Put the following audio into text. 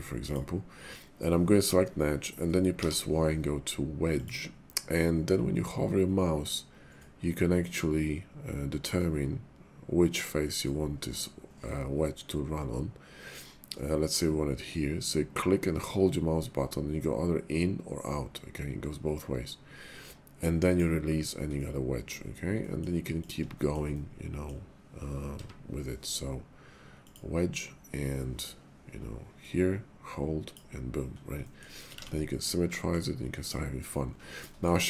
for example. And I'm going to select an edge, and then you press Y and go to wedge. And then when you hover your mouse, you can actually determine which face you want this wedge to run on. Let's say we want it here. So click and hold your mouse button, and you go either in or out. Okay, it goes both ways. And then you release, and you got a wedge. Okay, and then you can keep going, you know, with it. So wedge, and you know, here, hold, and boom, right? Then you can symmetrize it, and you can start having fun. Now I'll show